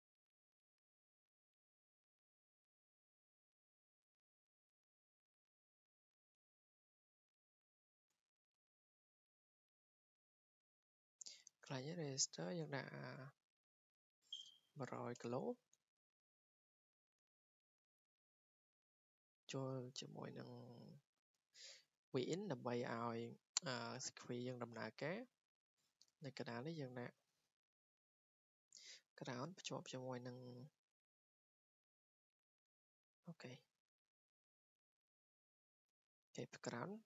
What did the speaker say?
Client register yang100 គីឡូចូលជាមួយនឹង Vin ដើម្បីឲ្យ sequence យើងដំណើរការនៅកណ្ដាលនេះយើងដាក់ ground ភ្ជាប់ជាមួយនឹង background